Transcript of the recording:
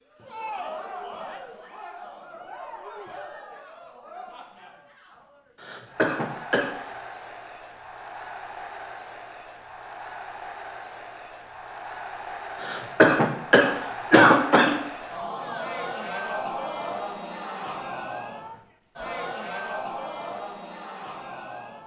(no speech)